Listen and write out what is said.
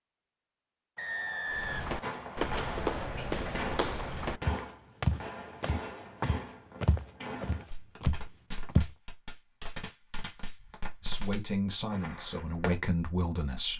Waiting silence of an awakened wilderness.